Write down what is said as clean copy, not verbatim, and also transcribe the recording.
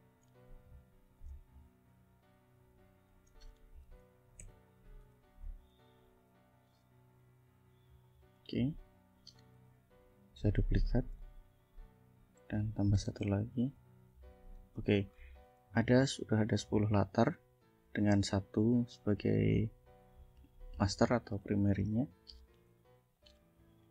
Oke, saya duplikat dan tambah satu lagi. Oke, sudah ada 10 latar dengan satu sebagai master atau primary-nya.